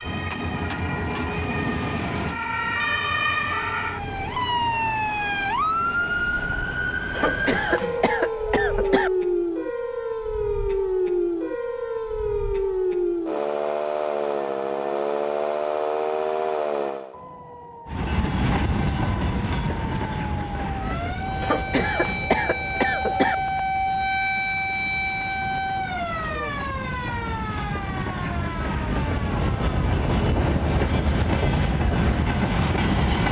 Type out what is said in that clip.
(no speech)